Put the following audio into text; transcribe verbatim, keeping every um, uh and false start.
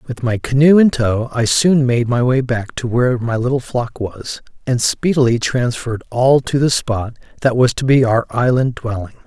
With my canoe in tow, I soon made my way back to where my little flock was, and speedily transferred all to the spot that was to be our island dwelling.